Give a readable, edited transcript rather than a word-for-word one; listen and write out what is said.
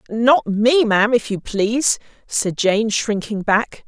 "Not me, ma'am, if you please," said Jane, shrinking back.